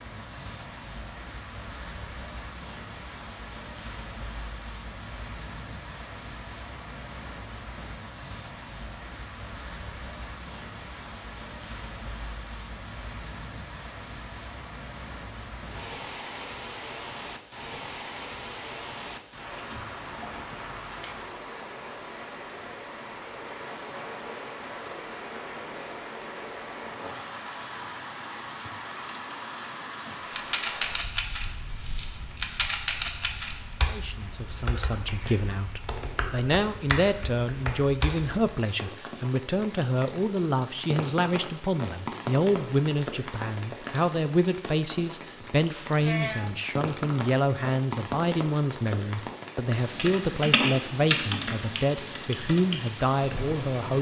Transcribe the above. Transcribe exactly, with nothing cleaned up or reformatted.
Of some subject given out, they now in their turn enjoy giving her pleasure, and return to her all the love she has lavished upon them. The old women of Japan, how their withered faces, bent frames, and shrunken yellow hands abide in one's memory, but they have filled the place left vacant by the dead with whom have died all her hopes